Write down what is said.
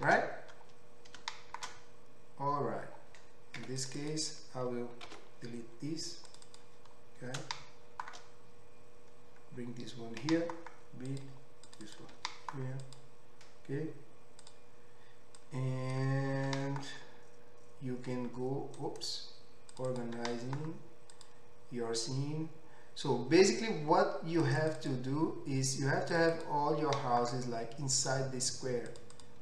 right? All right, in this case I will delete this. Okay, bring this one here, this one here. Okay, and you can go, oops, organizing your scene. So basically what you have to do is you have to have all your houses like inside the square.